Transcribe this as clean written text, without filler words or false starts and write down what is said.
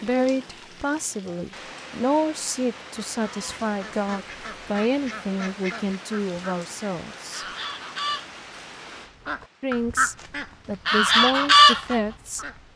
Very possibly. Nor seek to satisfy God by anything we can do of ourselves. Drinks that these moral defects